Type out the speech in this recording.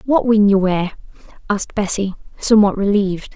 "What will you wear?" asked Bessie, somewhat relieved.